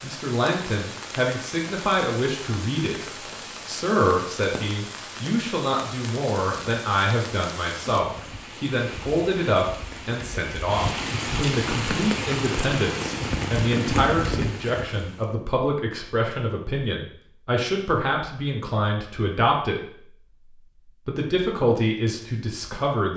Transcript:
Mr. Langton, having signified a wish to read it, Sir, said he, you shall not do more than I have done myself. He then folded it up and sent it off. Between the complete independence and the entire subjection of the public expression of opinion, I should perhaps be inclined to adopt it; but the difficulty is to discover